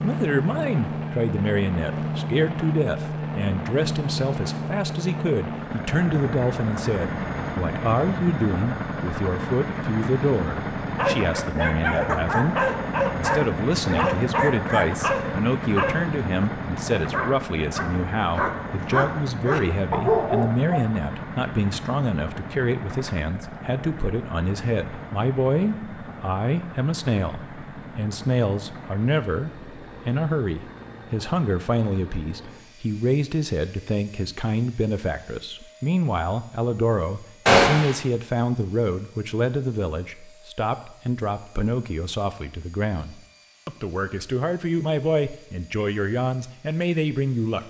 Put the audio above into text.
"Mother, mine!" cried the Marionette, scared to death, and dressed himself as fast as he could. He turned to the Dolphin and said, "What are you doing with your foot to the door?" she asked the Marionette, laughing. Instead of listening to his good advice, Pinocchio turned to him and said as roughly as he knew how: "The jug was very heavy, and the Marionette, not being strong enough to carry it with his hands, had to put it on his head. My boy, I am a snail, and snails are never in a hurry." His hunger finally appeased, he raised his head to thank his kind benefactress. Meanwhile, Alidoro, as soon as he had found the road which led to the village, stopped and dropped Pinocchio softly to the ground. "The work is too hard for you, my boy. Enjoy your yawns, and may they bring you luck."